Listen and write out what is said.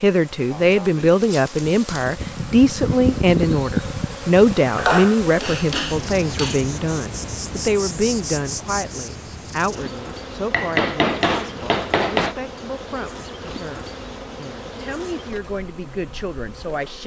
Hitherto they had been building up an empire decently and in order. No doubt many reprehensible things were being done, but they were being done quietly, outwardly, so far as was possible. A respectable front was preserved. "Tell me if you are going to be good children, so I shan't